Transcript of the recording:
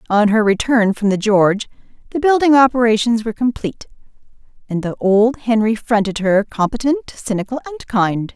On her return from the George, the building operations were complete, and the old Henry fronted her, competent, cynical, and kind.